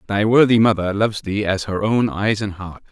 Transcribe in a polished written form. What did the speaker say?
Thy worthy mother loves thee as her own eyes and heart.